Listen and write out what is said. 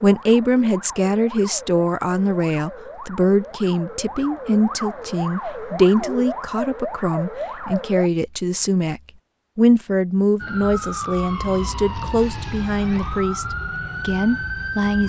When Abram had scattered his store on the rail, the bird came tipping and tilting, daintily caught up a crumb, and carried it to the sumac. Winfried moved noiselessly until he stood close behind the priest. Again, laying